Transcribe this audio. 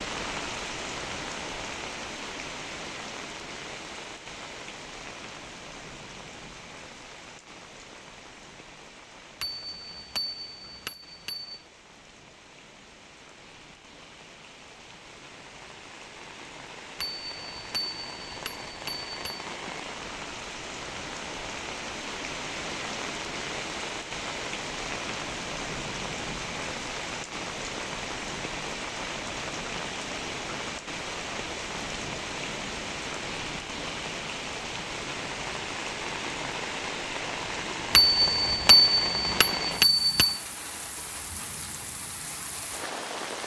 (no speech)